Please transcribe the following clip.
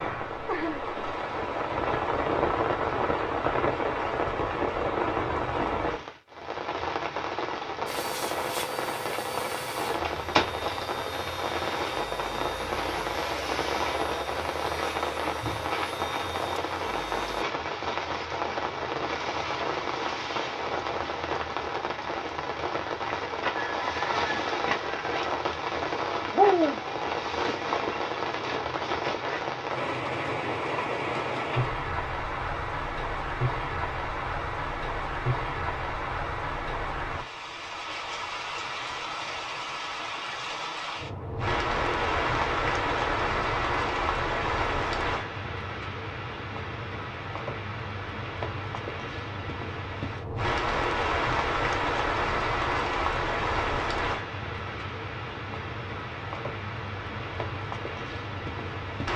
(no speech)